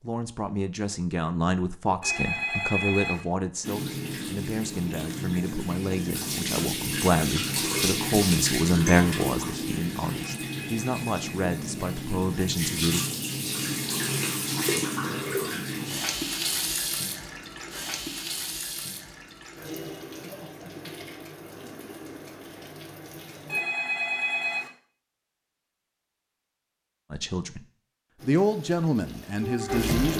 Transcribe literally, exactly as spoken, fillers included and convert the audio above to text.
Lawrence brought me a dressing gown lined with foxskin, a coverlet of wadded silk, and a bearskin bag for me to put my legs in, which I welcomed gladly, for the coldness was unbearable as the heat in August. He's not much read despite the prohibition to read it. My children. The old gentleman and his diseased